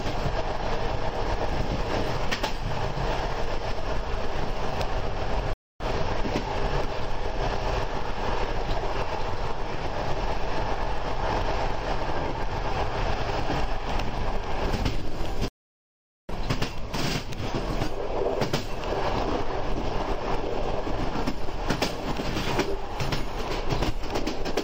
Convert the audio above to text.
(no speech)